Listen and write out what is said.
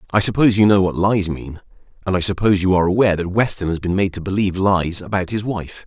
I suppose you know what lies mean, and I suppose you are aware that Weston has been made to believe lies about his wife.